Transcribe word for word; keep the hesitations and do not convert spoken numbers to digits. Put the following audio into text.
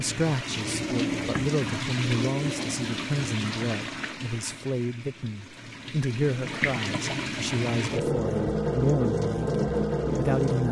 Scratches work but little to him who longs to see the crimson blood of his flayed victim, and to hear her cries as she lies before him, mournfully, without even